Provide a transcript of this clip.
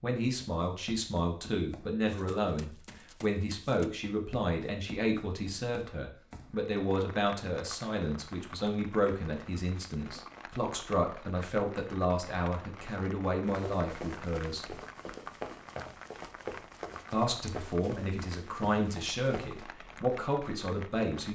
When he smiled, she smiled too, but never alone. When he spoke, she replied, and she ate what he served her. But there was about her a silence which was only broken at his instance. Clock struck, and I felt that the last hour had carried away my life with hers. Asked to perform, and if it is a crime to shirk it, what culprits are the babes who